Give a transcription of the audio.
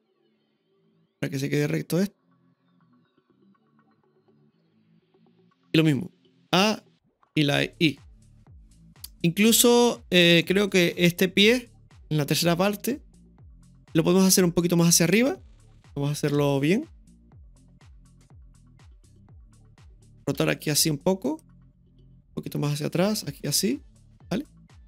Para que se quede recto esto. Y lo mismo. A y la I. Incluso creo que este pie, en la tercera parte, lo podemos hacer un poquito más hacia arriba. Vamos a hacerlo bien. Rotar aquí así un poco. Un poquito más hacia atrás, aquí así. ¿Vale?